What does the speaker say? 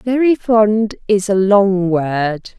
Very fond is a long word.